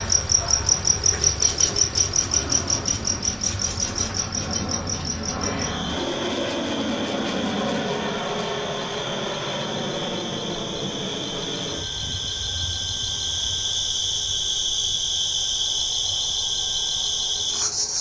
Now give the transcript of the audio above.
(no speech)